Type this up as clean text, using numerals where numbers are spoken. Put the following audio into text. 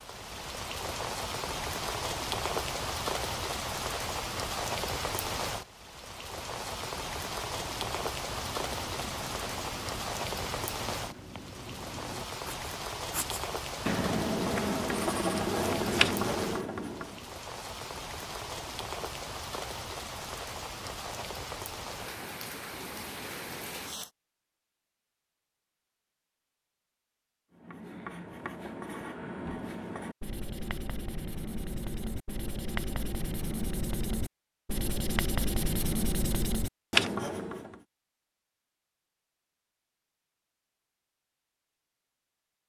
(no speech)